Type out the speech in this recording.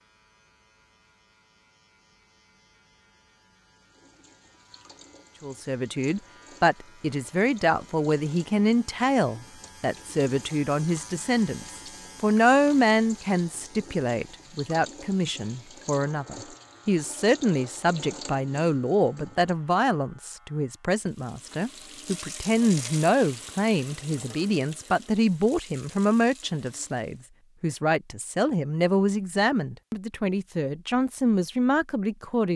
Servitude, but it is very doubtful whether he can entail that servitude on his descendants, for no man can stipulate without commission for another. He is certainly subject by no law but that of violence to his present master, who pretends no claim to his obedience but that he bought him from a merchant of slaves, whose right to sell him never was examined. On the 23rd, Johnson was remarkably cordial